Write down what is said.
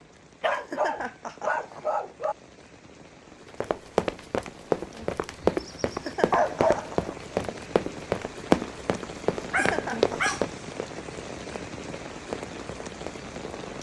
(no speech)